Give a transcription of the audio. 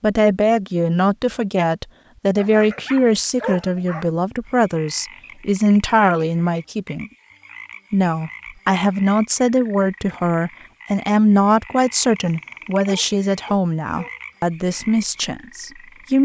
But I beg you not to forget that the very curious secret of your beloved brothers is entirely in my keeping. No, I have not said a word to her, and am not quite certain whether she is at home now, at this mischance." "You